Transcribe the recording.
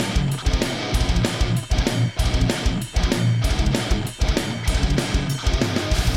(no speech)